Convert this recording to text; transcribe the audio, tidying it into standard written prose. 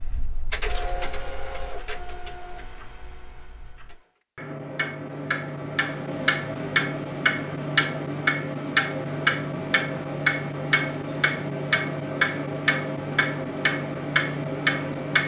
(no speech)